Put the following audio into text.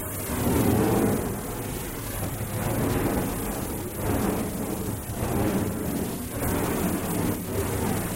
(no speech)